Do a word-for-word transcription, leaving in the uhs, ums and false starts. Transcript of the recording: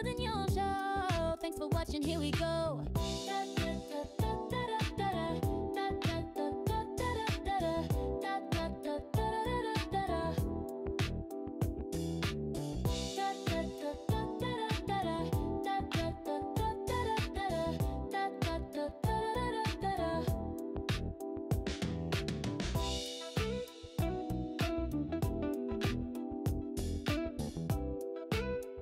than your show. Thanks for watching, here we go.